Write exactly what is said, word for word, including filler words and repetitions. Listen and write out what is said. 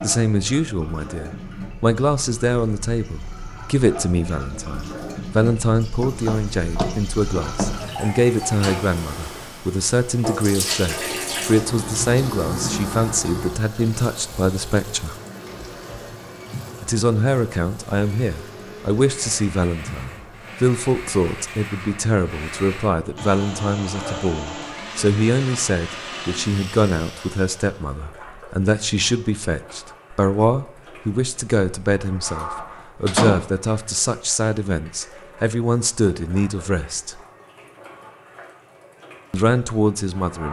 The same as usual, my dear. My glass is there on the table. Give it to me, Valentine. Valentine poured the orange jade into a glass and gave it to her grandmother with a certain degree of dread, for it was the same glass she fancied that had been touched by the spectre. It is on her account I am here. I wish to see Valentine. Villefort thought it would be terrible to reply that Valentine was at a ball, so he only said that she had gone out with her stepmother, and that she should be fetched. Barrois, who wished to go to bed himself, observed that after such sad events, everyone stood in need of rest, and ran towards his mother-in-law.